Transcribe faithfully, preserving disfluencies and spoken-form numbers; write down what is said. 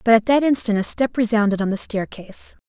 But at that instant a step resounded on the staircase.